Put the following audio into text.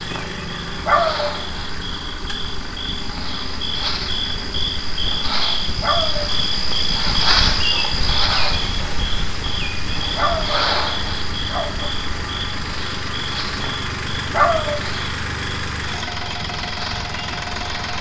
(no speech)